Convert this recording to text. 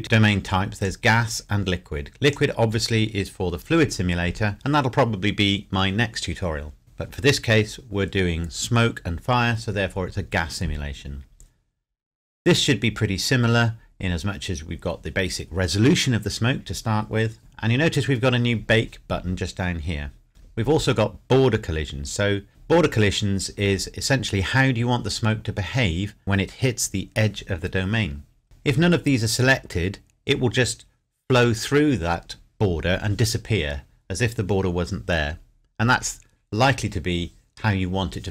domain types. There's gas and liquid. Liquid obviously is for the fluid simulator, and that'll probably be my next tutorial. But for this case, we're doing smoke and fire, so therefore it's a gas simulation. This should be pretty similar in as much as we've got the basic resolution of the smoke to start with. And you notice we've got a new bake button just down here. We've also got border collisions. So border collisions is essentially how do you want the smoke to behave when it hits the edge of the domain. If none of these are selected, it will just flow through that border and disappear as if the border wasn't there. And that's likely to be how you want it to